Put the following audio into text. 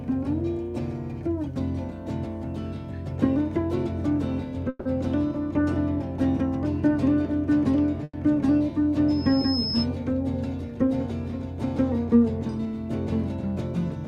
(no speech)